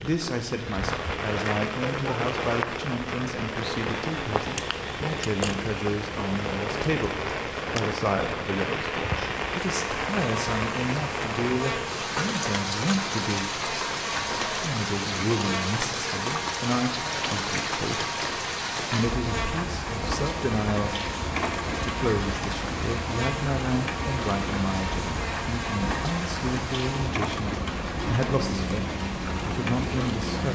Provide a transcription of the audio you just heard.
This I said to myself, as I came into the house by the kitchen entrance and perceived the tea cosy planted in hedges on the table, by the side of the yellow squash. It is tiresome enough to do what I don't want to do, when it is really necessary, and I deeply hate it. And it is a piece of self-denial to close the shutter, light my lamp, and write my agenda, thinking unskilfully and impatiently. I had lost strength. I could not then discover